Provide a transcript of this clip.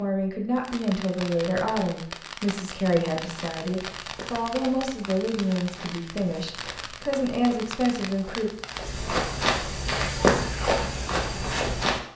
Worry could not be until the later autumn, Mrs. Carey had decided, for although most of the living rooms could be finished, it wasn't as expensive and